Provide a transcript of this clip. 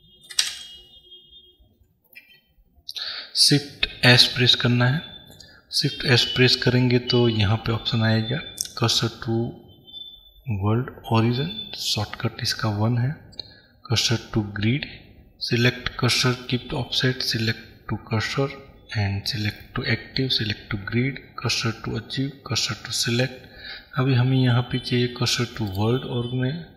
Shift S press करना है। Shift S press करेंगे तो यहाँ पे ऑप्शन आएगा cursor to world origin, shortcut इसका 1 है। Cursor to grid, select cursor keep offset, select to cursor and select to active, select to grid, cursor to achieve, cursor to select. अभी हमें यहाँ पे चाहिए कर्सर टू वर्ल्ड